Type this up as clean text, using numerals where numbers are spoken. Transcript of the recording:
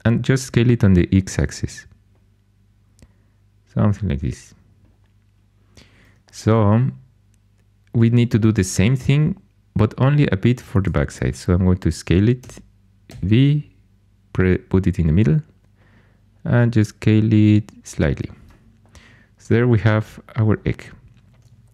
and just scale it on the x-axis. Something like this. So we need to do the same thing, but only a bit for the backside. So I'm going to scale it, V, put it in the middle, and just scale it slightly. So there we have our egg.